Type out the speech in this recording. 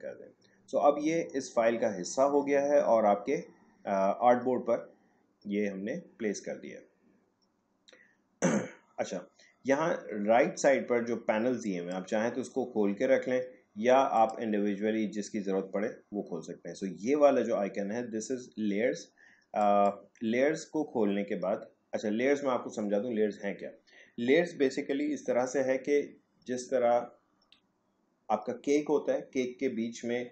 कर दें। सो अब ये इस फाइल का हिस्सा हो गया है और आपके आर्टबोर्ड पर ये हमने प्लेस कर दिया। अच्छा, यहाँ राइट साइड पर जो पैनल्स दिए हैं आप चाहें तो उसको खोल के रख लें या आप इंडिविजुअली जिसकी ज़रूरत पड़े वो खोल सकते हैं। सो ये वाला जो आइकन है दिस इज़ लेयर्स। लेयर्स को खोलने के बाद, अच्छा लेयर्स मैं आपको समझा दूँ लेयर्स हैं क्या। लेयर्स बेसिकली इस तरह से है कि जिस तरह आपका केक होता है, केक के बीच में